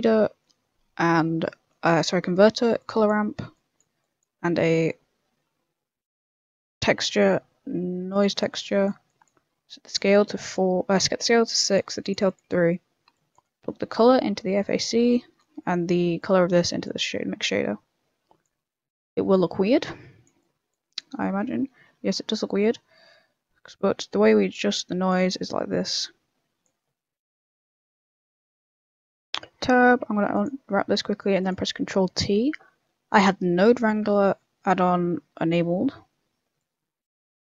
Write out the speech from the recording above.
and converter, color ramp, and a texture, noise texture. Set the scale to 4. Set the scale to 6. The detail 3. Plug the color into the FAC, and the color of this into the mix shader. It will look weird, I imagine. Yes, it does look weird, but the way we adjust the noise is like this. Tab. I'm going to unwrap this quickly and then press Ctrl T. I had Node Wrangler add-on enabled.